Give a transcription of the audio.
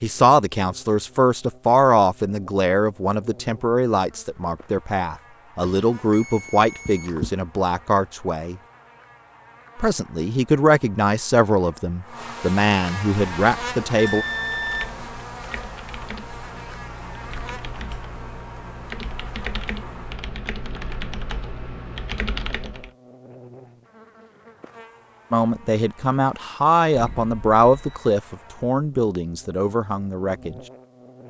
He saw the counselors first afar off in the glare of one of the temporary lights that marked their path, a little group of white figures in a black archway. Presently he could recognize several of them. The man who had rapped the table moment they had come out high up on the brow of the cliff of torn buildings that overhung the wreckage.